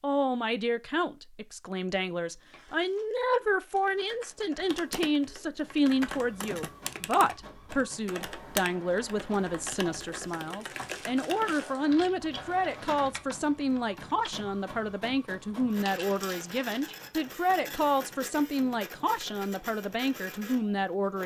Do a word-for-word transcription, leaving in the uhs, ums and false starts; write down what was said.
"Oh, my dear Count," exclaimed Danglars, "I never for an instant entertained such a feeling towards you. But," pursued Danglars with one of his sinister smiles, "an order for unlimited credit calls for something like caution on the part of the banker to whom that order is given. The credit calls for something like caution on the part of the banker to whom that order